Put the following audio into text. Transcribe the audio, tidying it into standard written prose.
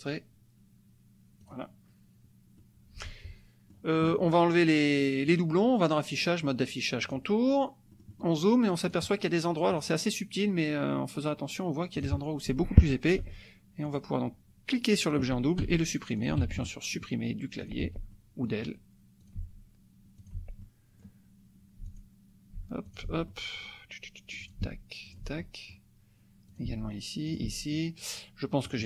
Trait. Voilà. On va enlever les doublons, on va dans affichage, mode d'affichage contour, on zoome et on s'aperçoit qu'il y a des endroits, alors c'est assez subtil, mais en faisant attention, on voit qu'il y a des endroits où c'est beaucoup plus épais, et on va pouvoir donc cliquer sur l'objet en double et le supprimer en appuyant sur supprimer du clavier ou d'elle. Hop, hop, tac, tac, également ici, ici, je pense que j'ai